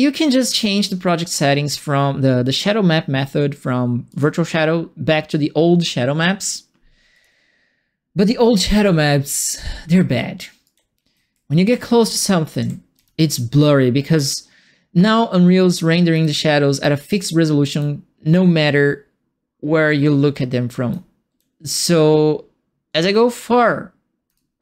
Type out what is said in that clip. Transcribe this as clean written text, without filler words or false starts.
You can just change the project settings from the shadow map method from virtual shadow back to the old shadow maps. But the old shadow maps, they're bad. When you get close to something, it's blurry because now Unreal's rendering the shadows at a fixed resolution no matter where you look at them from. So as I go far